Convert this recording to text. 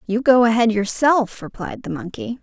"You go ahead yourself," replied the monkey.